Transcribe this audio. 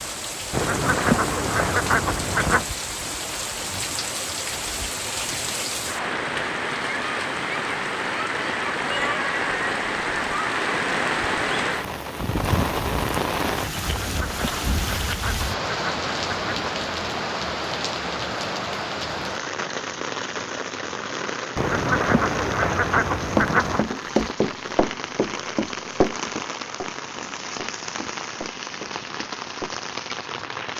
(no speech)